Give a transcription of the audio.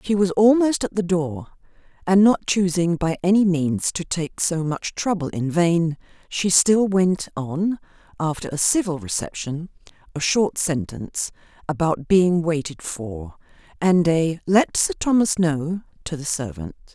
He was almost at the door, and not choosing by any means to take so much trouble in vain, she still went on, after a civil reception, a short sentence about being waited for, and a "let Sir Thomas know" to the servant.